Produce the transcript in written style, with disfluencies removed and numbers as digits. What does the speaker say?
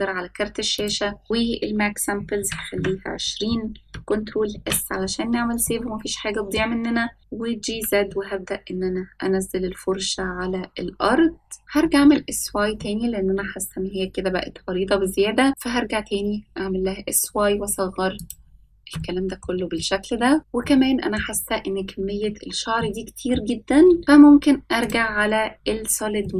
على كارت الشاشة، والماك سامبلز هخليها 20. كنترول اس علشان نعمل سيف ومفيش حاجة تضيع مننا، وجي زد، وهبدأ ان انا انزل الفرشة على الارض. هرجع اعمل اس واي تاني لان انا حاسة ان هي كده بقت عريضة بزيادة، فهرجع تاني اعمل لها اس واي واصغر الكلام ده كله بالشكل ده. وكمان انا حاسة ان كمية الشعر دي كتير جدا، فممكن ارجع على السوليد